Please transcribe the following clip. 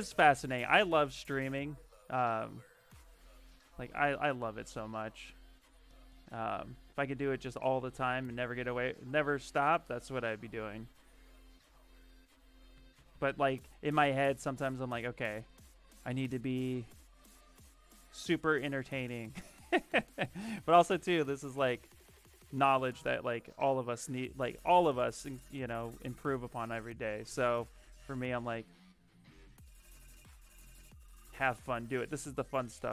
is fascinating. I love streaming. Like I love it so much. If I could do it just all the time and never stop, that's what I'd be doing. But like in my head, sometimes I'm like, okay, I need to be super entertaining. But also too, this is like knowledge that like all of us need, like all of us, you know, improve upon every day. So for me, I'm like, have fun, do it. This is the fun stuff.